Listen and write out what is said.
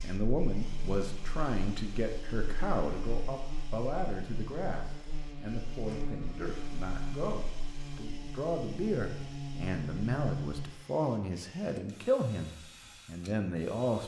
And the woman was trying to get her cow to go up a ladder to the grass. And the poor thing durst not go to draw the beer. And the mallet was to fall on his head and kill him. And then they all